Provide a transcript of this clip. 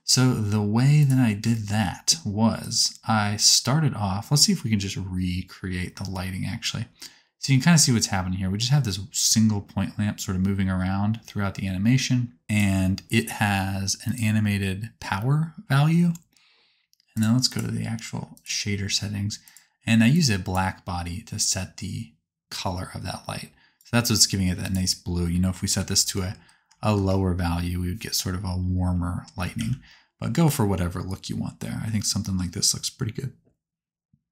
So the way that I did that was I started off, let's see if we can just recreate the lighting actually. So you can kind of see what's happening here. We just have this single point lamp sort of moving around throughout the animation, and it has an animated power value. And then let's go to the actual shader settings. And I use a black body to set the color of that light. So that's what's giving it that nice blue. You know, if we set this to a lower value, we would get sort of a warmer lightning. But go for whatever look you want there. I think something like this looks pretty good.